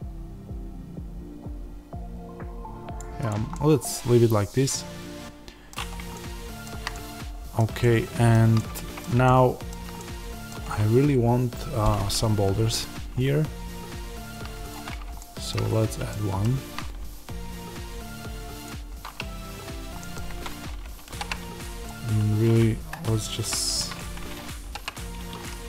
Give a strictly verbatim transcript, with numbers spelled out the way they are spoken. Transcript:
Yeah, let's leave it like this. Okay, and now I really want uh, some boulders here. So let's add one. And really, let's just